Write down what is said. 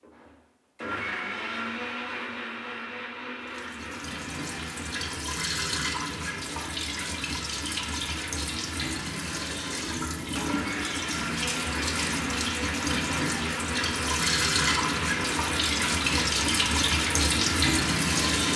(no speech)